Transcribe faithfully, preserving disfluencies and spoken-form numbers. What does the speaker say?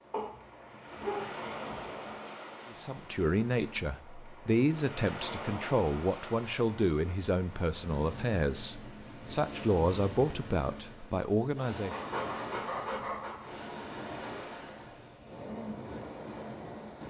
Sumptuary nature. These attempt to control what one shall do in his own personal affairs. Such laws are brought about by organization.